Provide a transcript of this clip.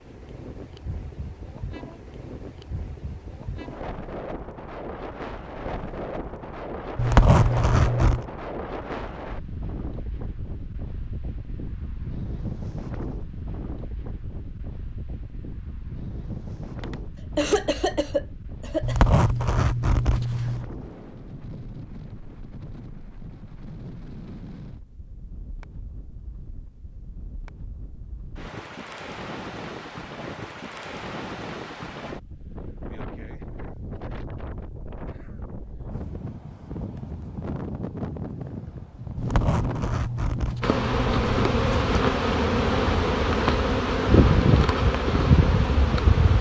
You okay?